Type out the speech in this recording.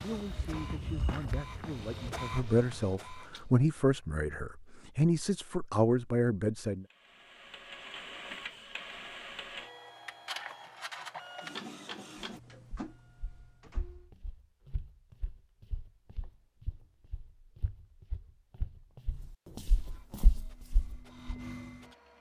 We only see that she has gone back to the likeness of her better self when he first married her, and he sits for hours by her bedside.